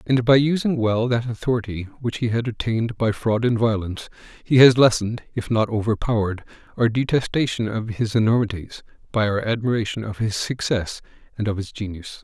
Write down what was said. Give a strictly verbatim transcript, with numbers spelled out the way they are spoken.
and by using well that authority which he had attained by fraud and violence, he has lessened, if not overpowered, our detestation of his enormities, by our admiration of his success and of his genius.